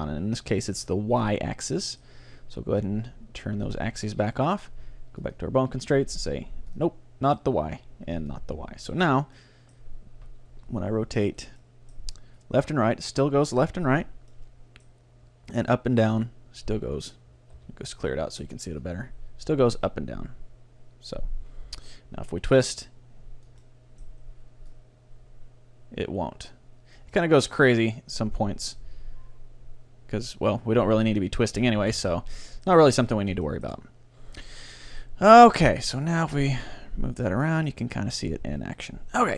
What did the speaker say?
And in this case, it's the y-axis. So go ahead and turn those axes back off. Go back to our bone constraints and say, nope, not the y, and not the y. So now, when I rotate left and right, it still goes left and right, and up and down still goes. Just clear it out so you can see it better. Still goes up and down. So now if we twist, it won't. It kind of goes crazy at some points because, well, we don't really need to be twisting anyway, so not really something we need to worry about. Okay, so now if we move that around, you can kind of see it in action. Okay.